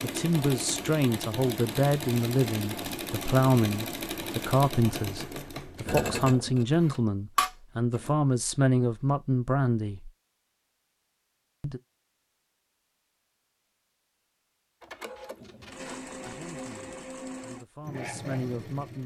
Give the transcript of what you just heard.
The timbers strain to hold the dead and the living, the ploughmen, the carpenters, the fox-hunting gentlemen, and the farmers smelling of mutton brandy.